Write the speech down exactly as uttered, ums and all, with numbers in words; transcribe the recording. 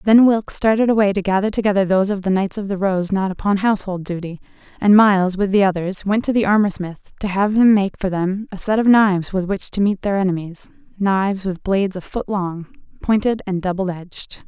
Then Wilkes started away to gather together those of the Knights of the Rose not upon household duty, and Myles, with the others, went to the armor-smith to have him make for them a set of knives with which to meet their enemies, knives with blades a foot long, pointed and double-edged.